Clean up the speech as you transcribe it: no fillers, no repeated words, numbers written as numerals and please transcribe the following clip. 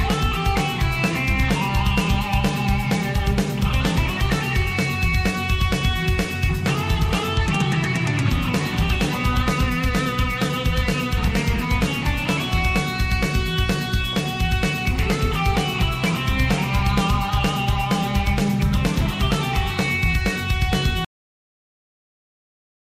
(no speech)